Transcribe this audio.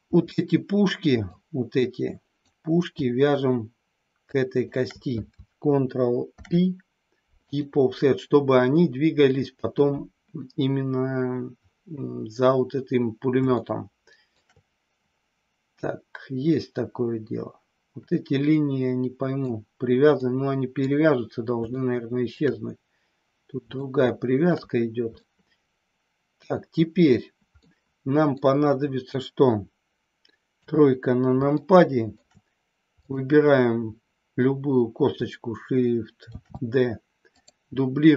вот эти пушки вяжем к этой кости. Ctrl-P и Offset, чтобы они двигались потом именно за вот этим пулеметом. Так, есть такое дело. Вот эти линии я не пойму. Привязаны, но они перевяжутся, должны, наверное, исчезнуть. Тут другая привязка идет. Так, теперь нам понадобится что? Тройка на нампаде. Выбираем любую косточку Shift-D. Дублируем.